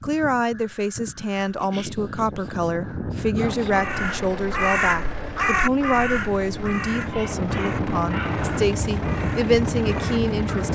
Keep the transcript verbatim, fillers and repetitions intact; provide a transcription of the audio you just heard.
Clear-eyed, their faces tanned almost to a copper color, figures erect and shoulders well back, the Pony Rider Boys were indeed wholesome to look upon, Stacy evincing a keen interest